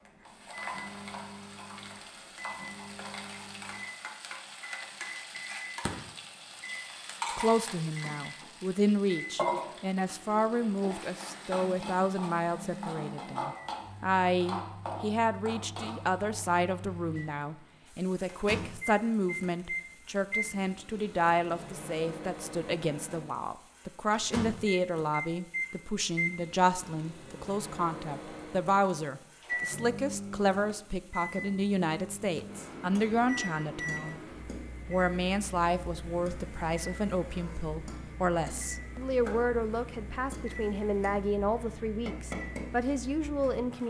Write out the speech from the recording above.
Close to him now, within reach, and as far removed as though 1,000 miles separated them. He had reached the other side of the room now, and with a quick, sudden movement, jerked his hand to the dial of the safe that stood against the wall. The crush in the theater lobby, the pushing, the jostling, the close contact, the Wowzer, the slickest, cleverest pickpocket in the United States. Underground Chinatown, where a man's life was worth the price of an opium pill, or less. Hardly a word or look had passed between him and Maggie in all the 3 weeks, but his usual inconvenience